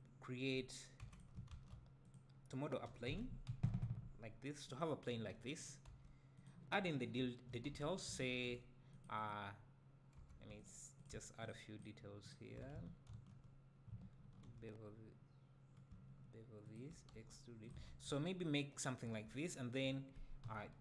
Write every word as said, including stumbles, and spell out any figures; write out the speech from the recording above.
create to model a plane like this, to have a plane like this, add in the, deal, the details, say uh, let me just add a few details here, bevel, bevel this, extrude it, so maybe make something like this, and then uh,